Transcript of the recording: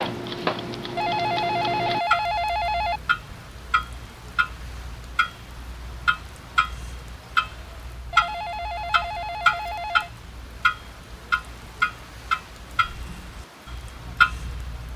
(no speech)